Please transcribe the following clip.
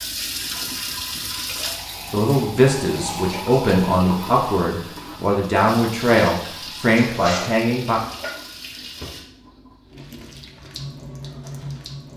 The little vistas which open on the upward or the downward trail, framed by hanging